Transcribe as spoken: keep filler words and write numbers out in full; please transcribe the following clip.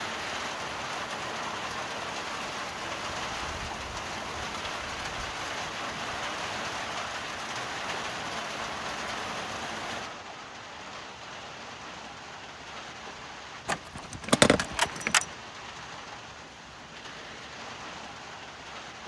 (no speech)